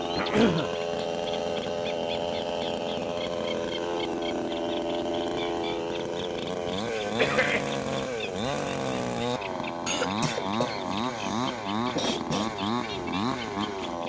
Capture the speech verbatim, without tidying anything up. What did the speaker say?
(no speech)